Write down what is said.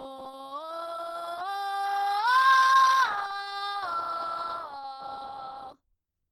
(no speech)